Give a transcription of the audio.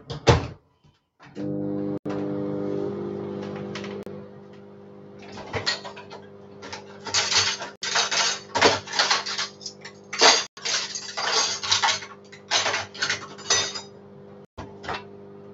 (no speech)